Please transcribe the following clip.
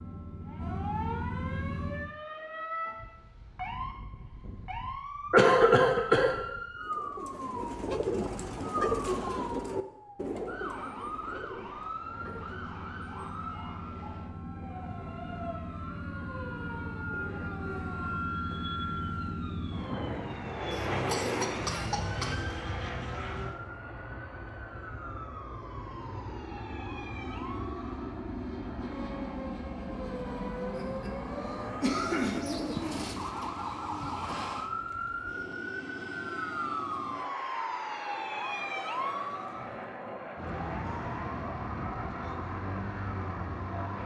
(no speech)